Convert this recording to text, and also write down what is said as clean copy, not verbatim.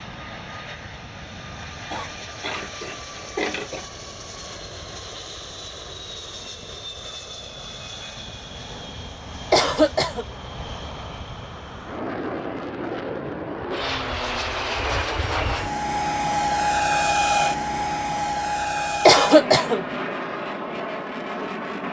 (no speech)